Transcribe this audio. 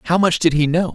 How much did he know?